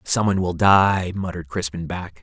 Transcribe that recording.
Someone will die, muttered Crispin back.